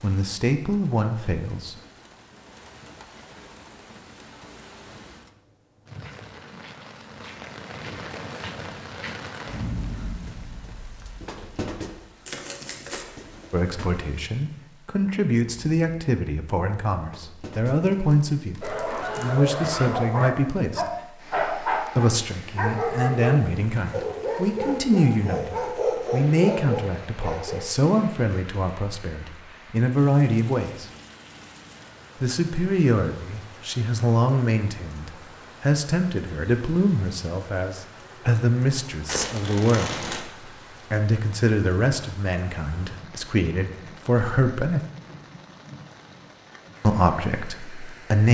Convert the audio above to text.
When the staple of one fails, where exploitation contributes to the activity of foreign commerce, there are other points of view in which the subject might be placed, of a striking and animating kind. We continue united. We may counteract a policy so unfriendly to our prosperity in a variety of ways. The superiority she has long maintained has tempted her to plume herself as the mistress of the world, and to consider the rest of mankind as created for her benefit. Object, a name.